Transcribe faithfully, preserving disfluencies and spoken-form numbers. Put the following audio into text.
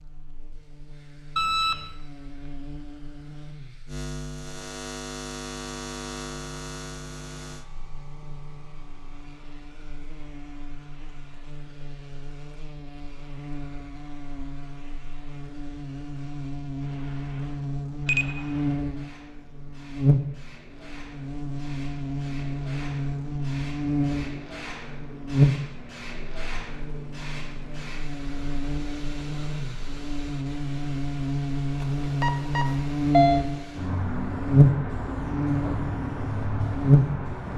(no speech)